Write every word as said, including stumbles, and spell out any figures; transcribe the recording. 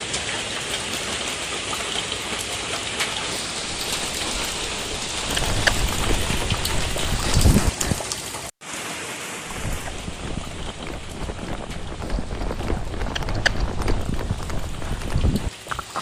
(no speech)